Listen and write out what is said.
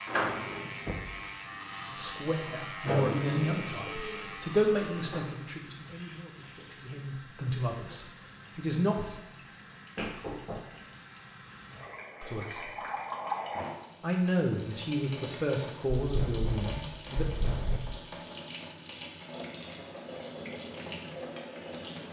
square more than any other time. So don't make the mistake of attributing any more difficulty to him than to others. He does not afterwards. I know that he was the first cause of your ruin, and that